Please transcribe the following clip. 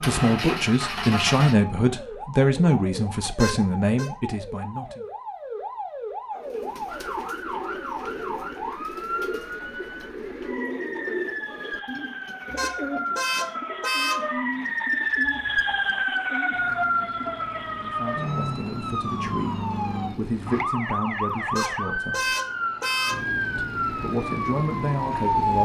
For small butchers in a shy neighbourhood, there is no reason for suppressing the name. It is by not... Found resting at the foot of a tree, with his victim bound ready for a slaughter. But what enjoyment they are capable of